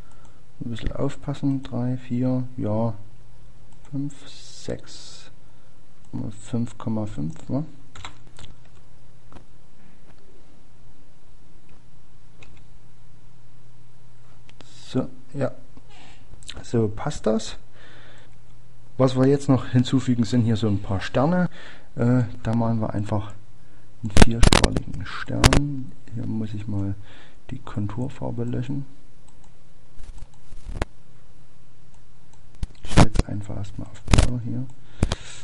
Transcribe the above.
Ein bisschen aufpassen. 3, 4, ja, 5, 6, 5,5, wa? So, ja. So passt das. Was wir jetzt noch hinzufügen, sind hier so ein paar Sterne. Da machen wir einfach einen vierstrahligen Stern. Hier muss ich mal die Konturfarbe löschen. Ich stelle es einfach erstmal auf Blau hier.